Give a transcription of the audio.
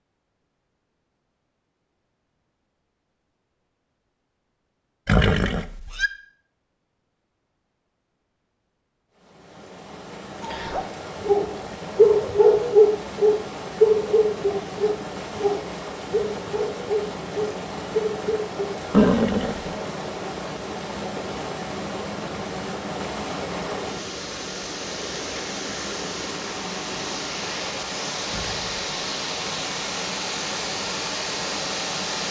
(no speech)